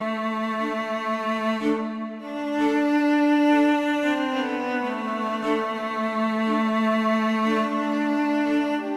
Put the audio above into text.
(no speech)